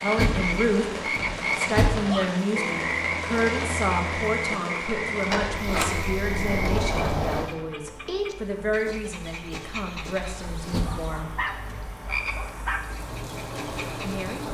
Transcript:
Helen and Ruth, stifling their amusement, heard and saw poor Tom put through a much more severe examination of the other boys, each for the very reason that he had come dressed in his uniform.